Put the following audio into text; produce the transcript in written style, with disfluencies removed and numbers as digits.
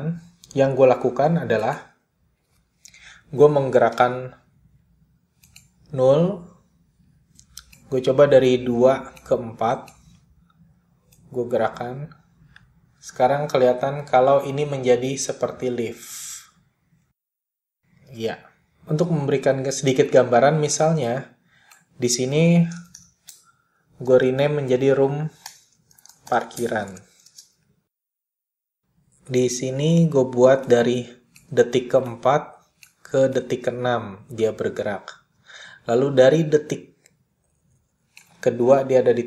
yang gue lakukan adalah gue menggerakkan 0, gue coba dari 2 ke 4, gue gerakan. Sekarang kelihatan kalau ini menjadi seperti lift. Ya, untuk memberikan sedikit gambaran, misalnya di sini gue rename menjadi room parkiran. Di sini gue buat dari detik ke-4 ke detik ke-6 dia bergerak. Lalu dari detik kedua dia ada di